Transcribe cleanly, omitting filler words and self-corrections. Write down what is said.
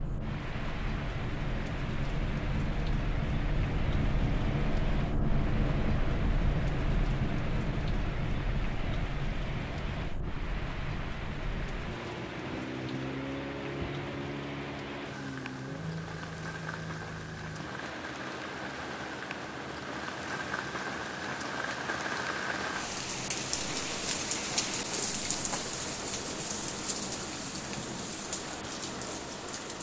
(no speech)